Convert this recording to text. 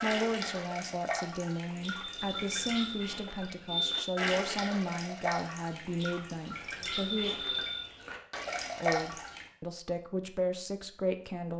My lord, Sir Launcelot, said Glenarvan, at this same feast of Pentecost shall your son and mine, Galahad, be made knight, for he old candlestick which bears 6 great candles